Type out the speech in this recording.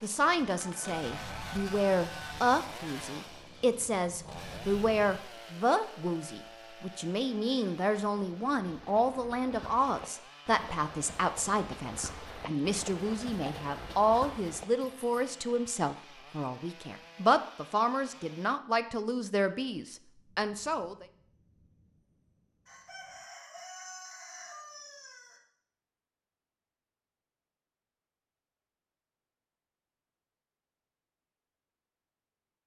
The sign doesn't say, beware a woozy. It says, beware the woozy, which may mean there's only one in all the land of Oz. That path is outside the fence, and Mr. Woozy may have all his little forest to himself, for all we care. But the farmers did not like to lose their bees, and so they...